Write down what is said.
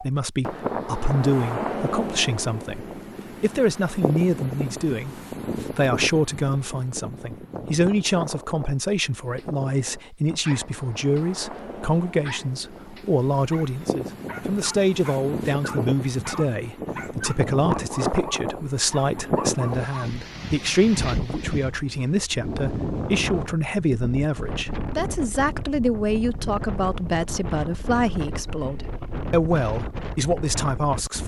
They must be up and doing, accomplishing something. If there is nothing near them that needs doing, they are sure to go and find something. His only chance of compensation for it lies in its use before juries, congregations, or large audiences. From the stage of old down to the movies of today, the typical artist is pictured with a slight, slender hand. The extreme type of which we are treating in this chapter is shorter and heavier than the average. That's exactly the way you talk about Betsy Butterfly, he exploded. Well, is what this type asks